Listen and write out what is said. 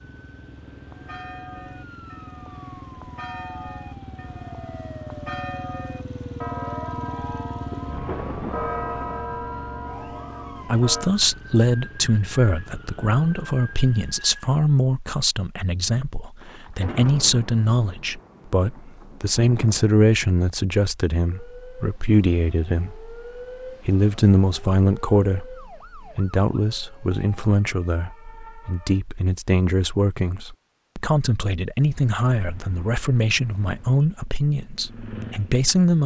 I was thus led to infer that the ground of our opinions is far more custom and example than any certain knowledge. But the same consideration that suggested him repudiated him. He lived in the most violent quarter, and doubtless was influential there, and deep in its dangerous workings. I contemplated anything higher than the reformation of my own opinions, and basing them